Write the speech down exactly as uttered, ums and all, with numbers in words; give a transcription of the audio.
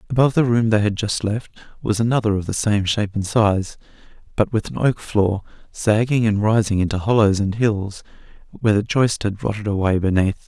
Above the room they had just left was another of the same shape and size, but with an oak floor, sagging and rising into hollows and hills, where the joist had rotted away beneath.